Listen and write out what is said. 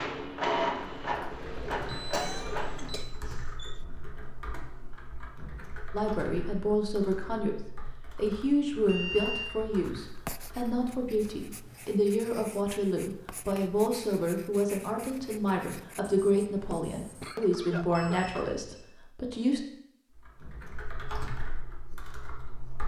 Library at Borlsover Conyers, a huge room built for use, and not for beauty, in the year of Waterloo, by a Borlsover who was an ardent admirer of the great Napoleon, always been born naturalist, but used